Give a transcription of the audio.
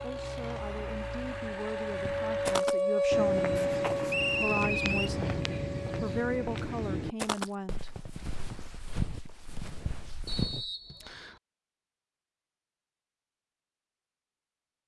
sir, I will indeed be worthy of the confidence that you have shown me. Her eyes moistened. Her variable color came and went.